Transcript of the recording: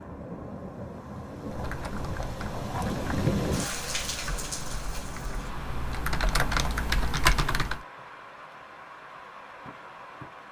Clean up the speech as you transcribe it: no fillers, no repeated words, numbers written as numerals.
(no speech)